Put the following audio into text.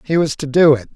He was to do it.